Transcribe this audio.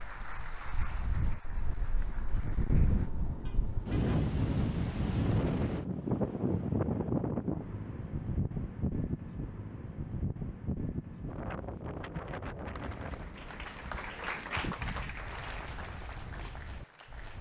(no speech)